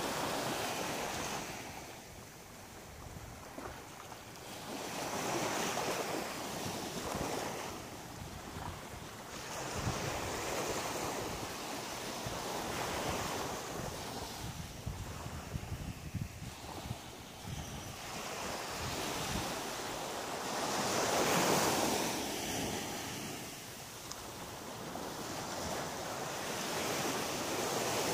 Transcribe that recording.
(no speech)